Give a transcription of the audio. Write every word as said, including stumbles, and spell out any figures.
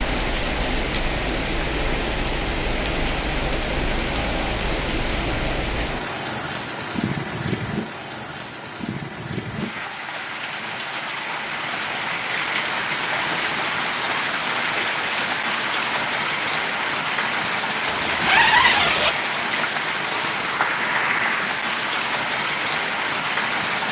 (no speech)